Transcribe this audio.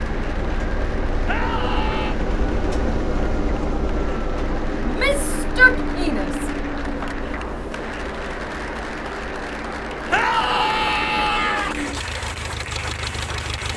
Mr. Penis!